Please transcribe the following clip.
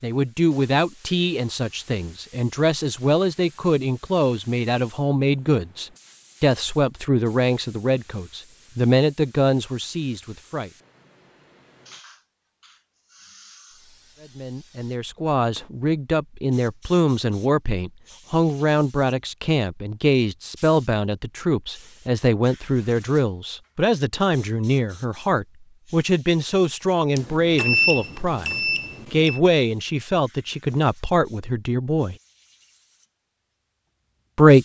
They would do without tea and such things, and dress as well as they could in clothes made out of home made goods. Death swept through the ranks of the red coats. The men at the guns were seized with fright. Red men and their squaws, rigged up in their plumes and war paint, hung round Braddock's camp and gazed spellbound at the troops as they went through their drills. But as the time drew near, her heart, which had been so strong and brave and full of pride, gave way, and she felt that she could not part with her dear boy. Break